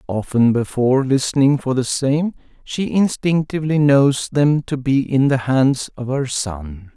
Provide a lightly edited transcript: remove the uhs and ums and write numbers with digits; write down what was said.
Often before listening for the same, she instinctively knows them to be in the hands of her son.